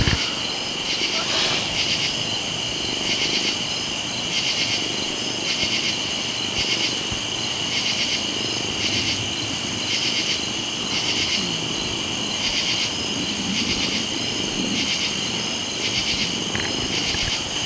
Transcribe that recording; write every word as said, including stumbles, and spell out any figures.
(no speech)